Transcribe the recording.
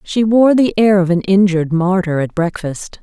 She wore the air of an injured martyr at breakfast.